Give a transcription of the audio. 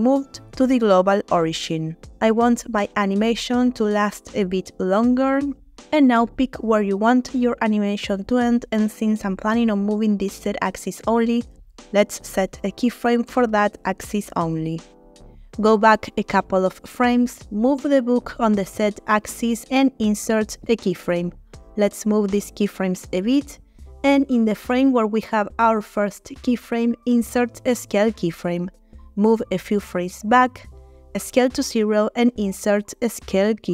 moved to the global origin. I want my animation to last a bit longer. And now pick where you want your animation to end, and since I'm planning on moving this Z-axis only, let's set a keyframe for that axis only. Go back a couple of frames, move the book on the Z-axis and insert a keyframe. Let's move these keyframes a bit, and in the frame where we have our first keyframe, insert a scale keyframe. Move a few frames back, scale to 0 and insert a scale keyframe.